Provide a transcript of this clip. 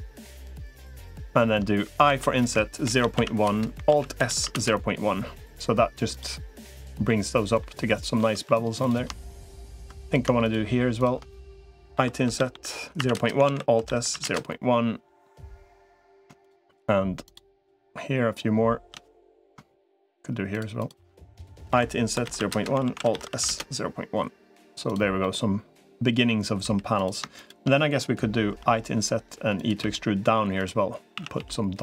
and then do I for inset 0.1, Alt S 0.1. So that just brings those up to get some nice bubbles on there. I think I want to do here as well. I to inset 0.1, Alt S 0.1. And here a few more. Could do here as well. I to inset 0.1, Alt S 0.1. So there we go, some beginnings of some panels. And then I guess we could do I to inset and E to extrude down here as well. Put some